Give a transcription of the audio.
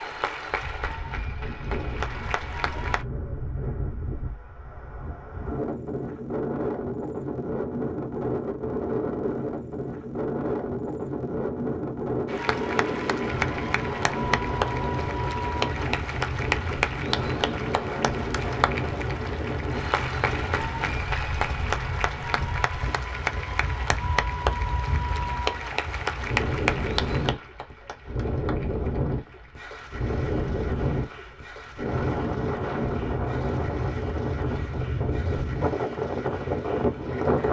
(no speech)